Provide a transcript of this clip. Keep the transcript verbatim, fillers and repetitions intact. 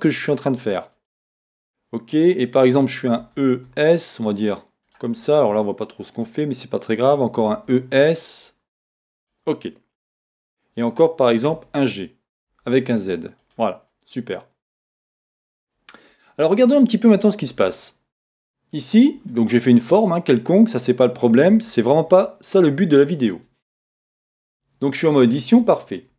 que je suis en train de faire. Ok, et par exemple, je fais un E S, on va dire comme ça. Alors là, on voit pas trop ce qu'on fait, mais c'est pas très grave. Encore un E S. Ok. Et encore, par exemple, un G avec un Z. Voilà, super. Alors, regardons un petit peu maintenant ce qui se passe. Ici, donc j'ai fait une forme hein, quelconque, ça c'est pas le problème, c'est vraiment pas ça le but de la vidéo. Donc je suis en mode édition, parfait.